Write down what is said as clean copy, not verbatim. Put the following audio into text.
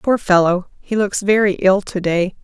Poor fellow, he looks very ill today.